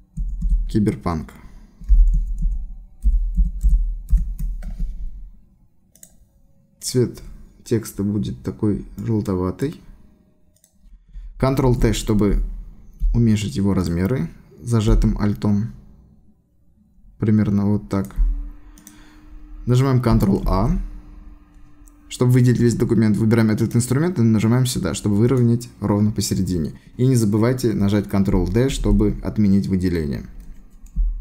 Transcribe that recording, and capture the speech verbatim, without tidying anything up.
Киберпанк. Цвет текста будет такой желтоватый. контрол тэ, чтобы уменьшить его размеры зажатым альтом. Примерно вот так. Нажимаем контрол а. Чтобы выделить весь документ, выбираем этот инструмент и нажимаем сюда, чтобы выровнять ровно посередине. И не забывайте нажать контрол дэ, чтобы отменить выделение.